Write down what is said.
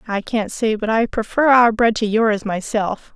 I can't say, but I prefer our bread to yours myself.